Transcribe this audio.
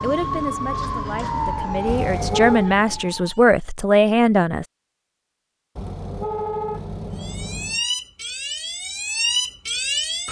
It would have been as much as the life of the committee or its German masters was worth to lay a hand on us.